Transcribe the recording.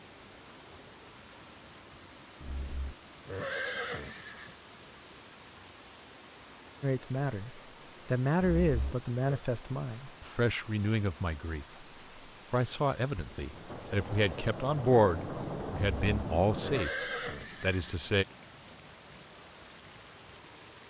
Creates matter. That matter is but the manifest mind. Fresh renewing of my grief. For I saw evidently that if we had kept on board, we had been all safe. That is to say,